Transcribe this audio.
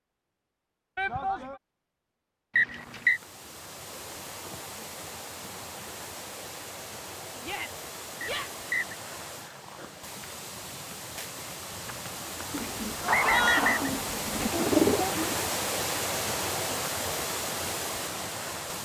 (no speech)